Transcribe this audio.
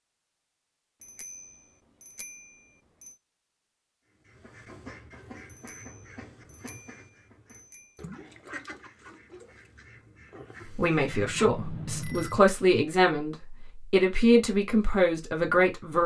We may feel sure, was closely examined, it appeared to be composed of a great variety